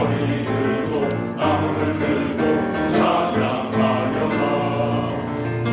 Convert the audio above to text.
(no speech)